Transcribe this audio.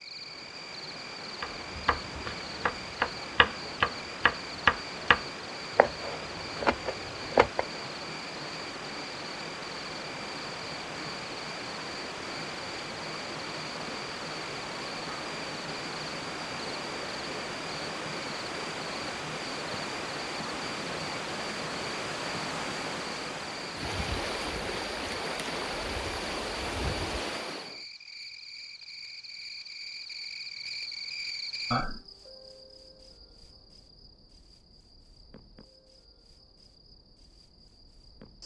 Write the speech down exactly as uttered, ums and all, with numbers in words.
(no speech)